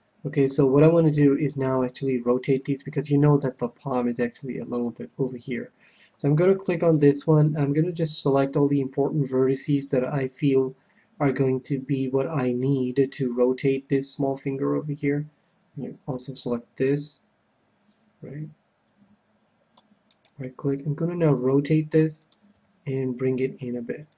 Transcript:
Okay, so what I want to do is now actually rotate these, because you know that the palm is actually a little bit over here. So I'm going to click on this one. I'm going to just select all the important vertices that I feel are going to be what I need to rotate this small finger over here. You also select this, right click. I'm going to now rotate this and bring it in a bit.